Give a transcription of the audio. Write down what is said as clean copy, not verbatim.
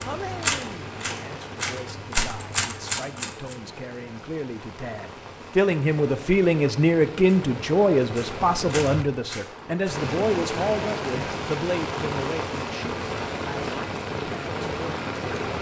Come in, answered the voice of the guide, its strident tones carrying clearly to Tad, filling him with a feeling as near akin to joy as was possible under the surface. And as the boy was hauled upward, the blade came away from the ship.